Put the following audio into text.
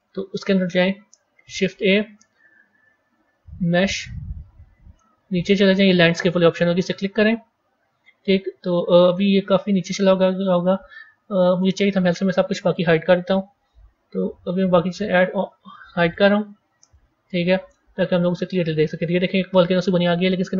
तो उसके अंदर जाएं, शिफ्ट ए, मैश, नीचे चले जाएं, ये लैंडस्केप वाली ऑप्शन होगी, इसे क्लिक करें। ठीक, तो अभी ये काफ़ी नीचे चला होगा, मुझे चाहिए था मैं से मैं सब कुछ बाकी हाइड कर देता हूँ। तो अभी मैं बाकी से हाइड कर रहा हूँ, ठीक है, ताकि हम लोग उसे क्लियरली देख सकें। ये देखें, एक वॉल्केनो से बनी आ गई है, लेकिन